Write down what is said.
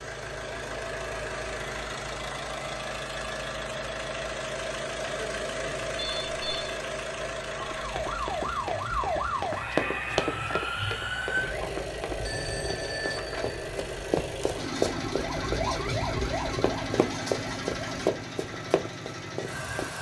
(no speech)